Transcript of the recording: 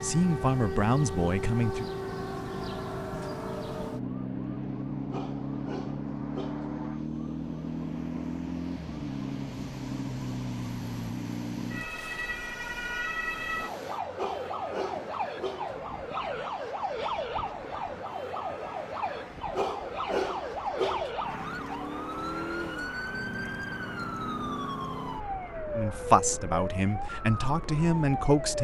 Seeing Farmer Brown's boy coming through. And fussed about him, and talked to him and coaxed him.